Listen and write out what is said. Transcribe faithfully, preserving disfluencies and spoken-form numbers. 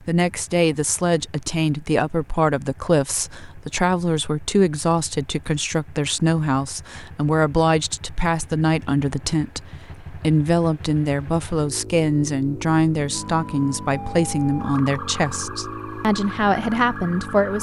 The next day, the sledge attained the upper part of the cliffs. The travelers were too exhausted to construct their snow house and were obliged to pass the night under the tent, enveloped in their buffalo skins and drying their stockings by placing them on their chests. Imagine how it had happened, for it was